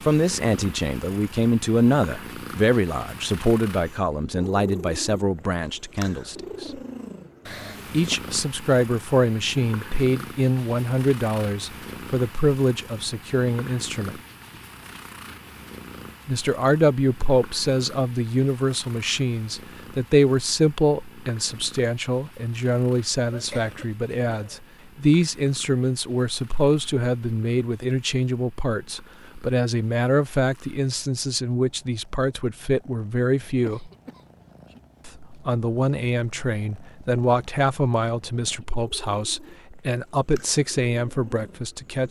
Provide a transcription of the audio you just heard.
From this antechamber we came into another, very large, supported by columns and lighted by several branched candlesticks. Each subscriber for a machine paid in $100 for the privilege of securing an instrument. Mr. R.W. Pope says of the Universal machines that they were simple and substantial and generally satisfactory, but adds, these instruments were supposed to have been made with interchangeable parts, but as a matter of fact, the instances in which these parts would fit were very few. On the 1 a.m. train, then walked half a mile to Mr. Pope's house, and up at 6 a.m. for breakfast to catch